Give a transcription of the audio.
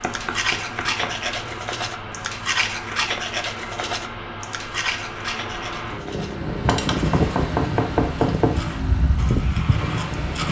(no speech)